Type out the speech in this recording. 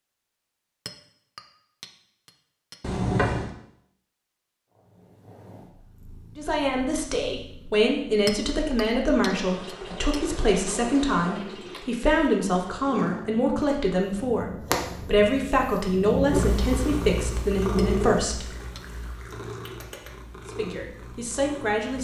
As I am this day, when, in answer to the command of the marshal, he took his place a second time, he found himself calmer and more collected than before, but every faculty no less intensely fixed than it had been at first. His figure, his sight gradually